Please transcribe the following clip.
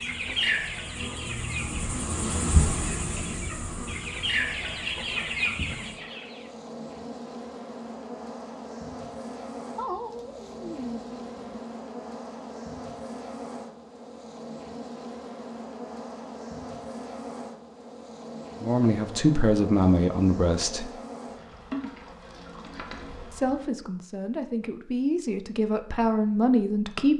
Normally have 2 pairs of mammae on the breast. Self is concerned, I think it would be easier to give up power and money than to keep